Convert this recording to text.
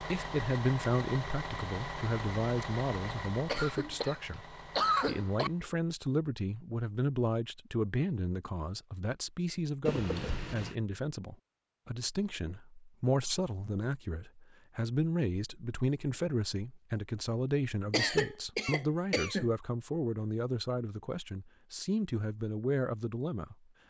If it had been found impracticable to have devised models of a more perfect structure, the enlightened friends to liberty would have been obliged to abandon the cause of that species of government as indefensible. A distinction, more subtle than accurate, has been raised between a confederacy and a consolidation of the states. Some of the writers who have come forward on the other side of the question seem to have been aware of the dilemma,